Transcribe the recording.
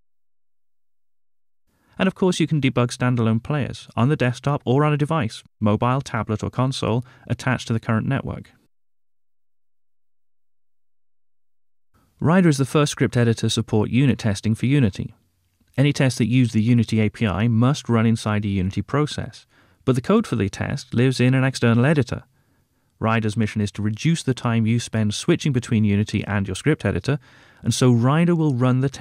And of course you can debug standalone players on the desktop or on a device, mobile, tablet or console, attached to the current network. Rider is the first script editor to support unit testing for Unity. Any tests that use the Unity API must run inside a Unity process, but the code for the test lives in an external editor. Rider's mission is to reduce the time you spend switching between Unity and your script editor, and so Rider will run the test